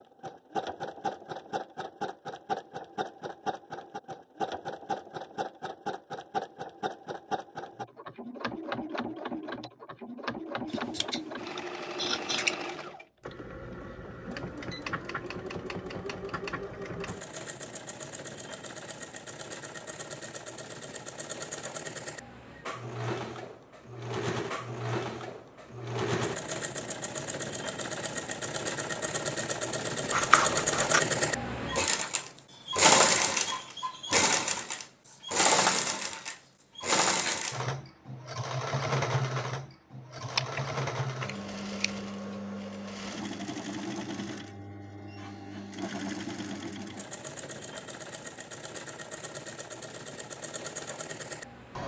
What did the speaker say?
(no speech)